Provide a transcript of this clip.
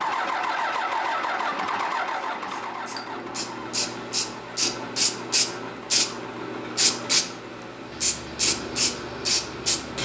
(no speech)